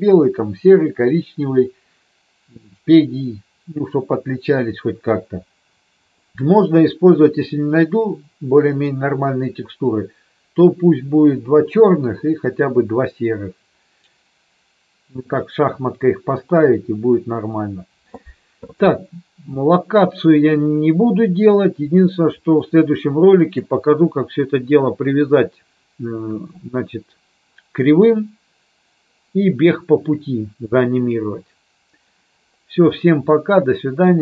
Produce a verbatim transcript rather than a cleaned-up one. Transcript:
белый, там серый, коричневый, пегий, ну, чтобы отличались хоть как-то. Можно использовать, если не найду более-менее нормальные текстуры, то пусть будет два черных и хотя бы два серых. Вот так шахматкой их поставить и будет нормально. Так, локацию я не буду делать. Единственное, что в следующем ролике покажу, как все это дело привязать, значит, кривым и бег по пути заанимировать. Все, всем пока, до свидания.